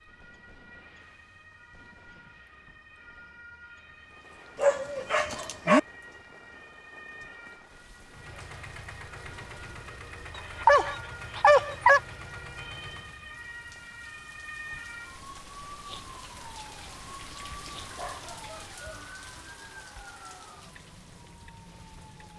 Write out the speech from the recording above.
(no speech)